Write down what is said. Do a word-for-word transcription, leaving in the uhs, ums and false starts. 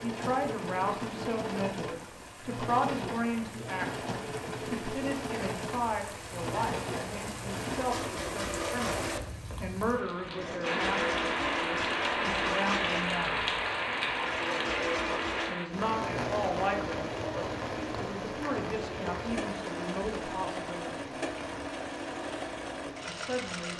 He tried to rouse himself mentally, to prod his brain to action, to fit it in a cry for life against himself as a criminal, and murderers with their masters and surrounding him now. It is not at all likely, however, that we prefer to discount even the remote possibility. And suddenly,